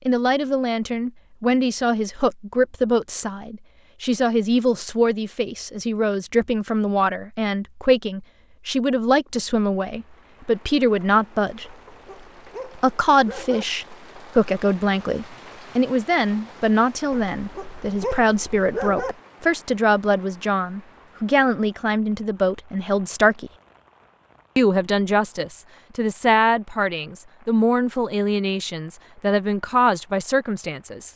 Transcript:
In the light of the lantern, Wendy saw his hook grip the boat's side. She saw his evil, swarthy face as he rose, dripping from the water, and, quaking, she would have liked to swim away, but Peter would not budge. "A codfish," Hook echoed blankly, and it was then, but not till then, that his proud spirit broke. First to draw blood was John, who gallantly climbed into the boat and held Starkey. "You have done justice to the sad partings, the mournful alienations that have been caused by circumstances,"